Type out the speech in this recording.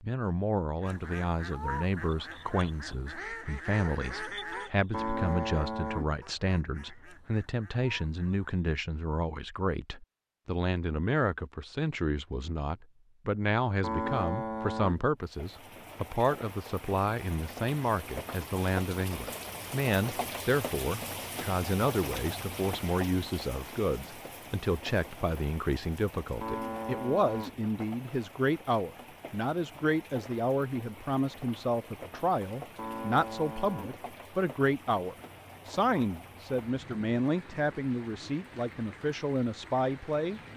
Men are moral under the eyes of their neighbors, acquaintances, and families. Habits become adjusted to right standards, and the temptations in new conditions are always great. The land in America for centuries was not, but now has become, for some purposes, a part of the supply in the same market as the land of England. Man, therefore, tries in other ways to force more uses of goods, until checked by the increasing difficulty. It was, indeed, his great hour. Not as great as the hour he had promised himself at the trial, not so public, but a great hour. "Sign," said Mr. Manley, tapping the receipt like an official in a spy play.